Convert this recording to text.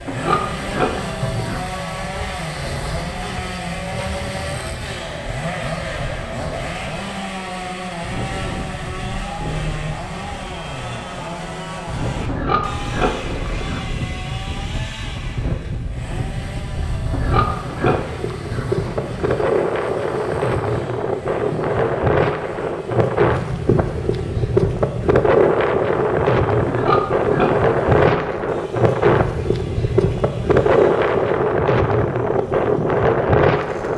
(no speech)